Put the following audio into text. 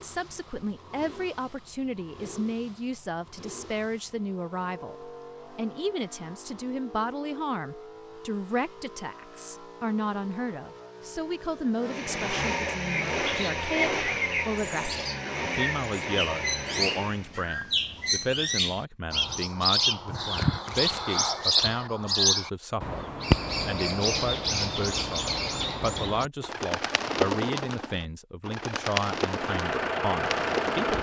Subsequently, every opportunity is made use of to disparage the new arrival, and even attempts to do him bodily harm, direct attacks, are not unheard of. So we call the mode of expression the archaic or regressive. The female is yellow or orange-brown, the feathers in like manner being margined with black. The best geese are found on the borders of Suffolk and in Norfolk and Berkshire, but the largest flocks are reared in the fens of Lincolnshire and Cambridge.